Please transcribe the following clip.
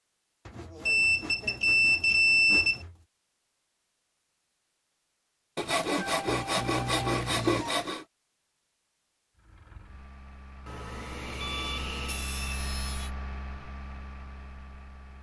(no speech)